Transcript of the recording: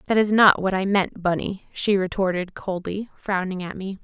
"That is not what I meant, Bunny," she retorted coldly, frowning at me.